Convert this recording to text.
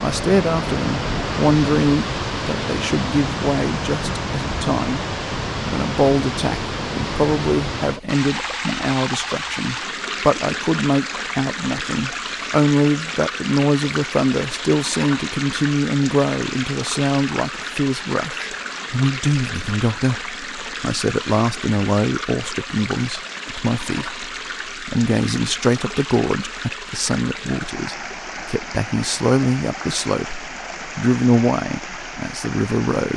I stared after them, wondering that they should give way just at a time when a bold attack would probably have ended in our destruction. But I could make out nothing, only that the noise of the thunder still seemed to continue and grow into a sound like a fierce rush. "Can we do anything, Doctor?" I said at last in a low, awe-stricken voice, at my feet, and gazing straight up the gorge at the sunlit waters, kept backing slowly up the slope, driven away as the river rose.